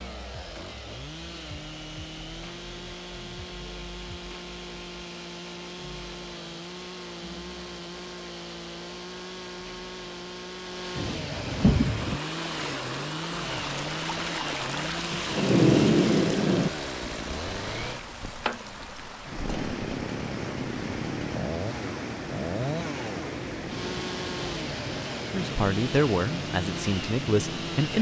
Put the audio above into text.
Party, there were, as it seemed to Nicholas, an